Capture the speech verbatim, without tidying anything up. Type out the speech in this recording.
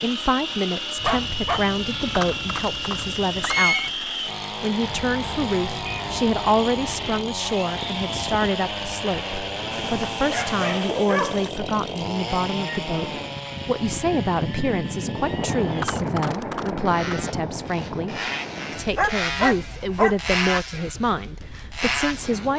In five minutes Kemp had grounded the boat and helped Missus Levice out. When he turned for Ruth, she had already sprung ashore and had started up the slope. For the first time the oars lay forgotten in the bottom of the boat. "What you say about appearance is quite true, Miss Savell," replied Miss Tebbs frankly. To take care of Ruth, it would have been more to his mind, but since his wife